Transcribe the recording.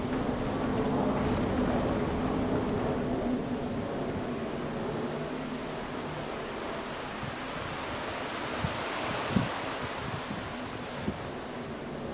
(no speech)